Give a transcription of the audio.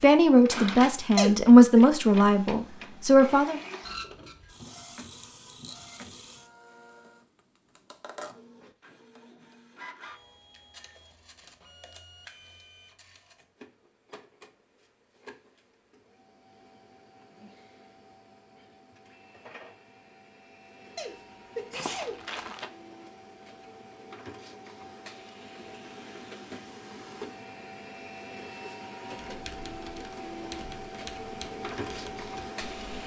Fanny wrote the best hand and was the most reliable, so her father...